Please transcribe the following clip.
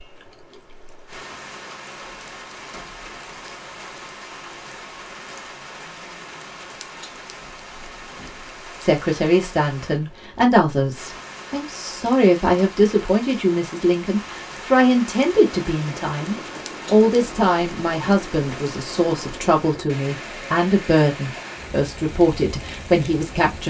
Secretary Stanton, and others. I'm sorry if I have disappointed you, Mrs. Lincoln, for I intended to be in time. All this time my husband was a source of trouble to me, and a burden, first reported when he was captured